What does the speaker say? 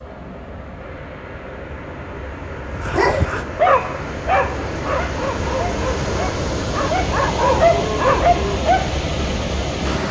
(no speech)